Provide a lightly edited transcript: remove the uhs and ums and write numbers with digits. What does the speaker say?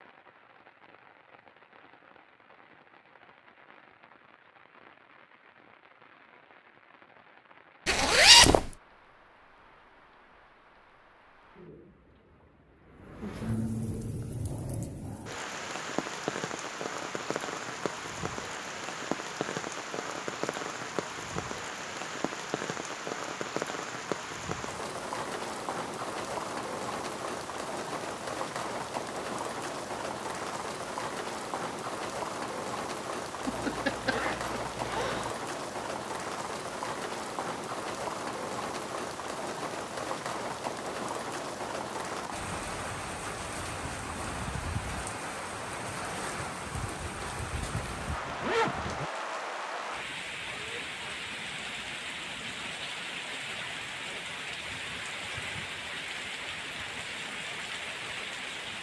(no speech)